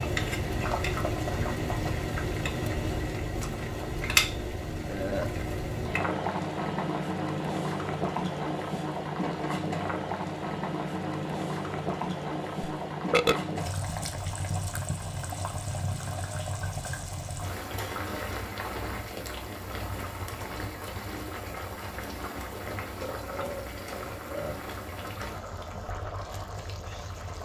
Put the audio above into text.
(no speech)